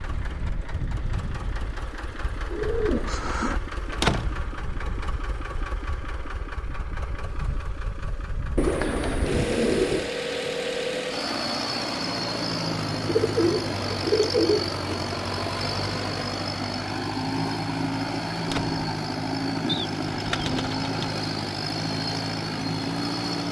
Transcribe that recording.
(no speech)